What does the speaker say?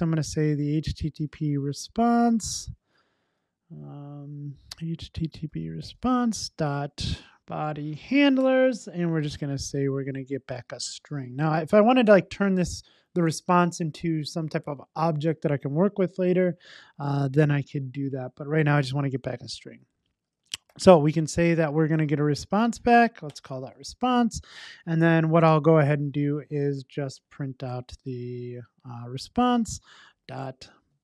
I'm going to say the HTTP response, HTTP response dot body handlers, and we're just going to say we're going to get back a string. Now, if I wanted to like turn the response into some type of object that I can work with later, then I could do that. But right now, I just want to get back a string. So we can say that we're going to get a response back. Let's call that response. And then what I'll go ahead and do is just print out the response dot